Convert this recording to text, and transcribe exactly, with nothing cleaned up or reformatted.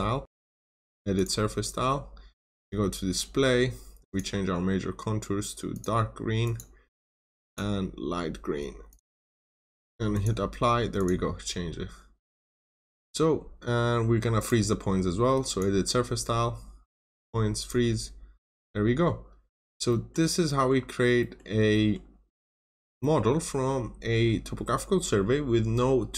style, edit surface style, we go to display, we change our major contours to dark green and light green, and hit apply. There we go, change it. So, and we're gonna freeze the points as well. So edit surface style, points, freeze. There we go. So this is how we create a model from a topographical survey with no